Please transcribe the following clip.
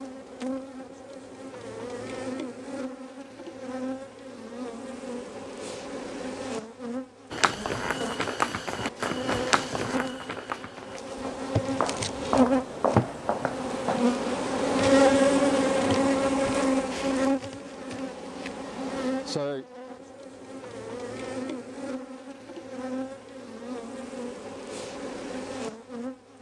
So